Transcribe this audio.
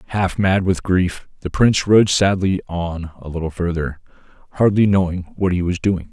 Half mad with grief, the prince rode sadly on a little further, hardly knowing what he was doing.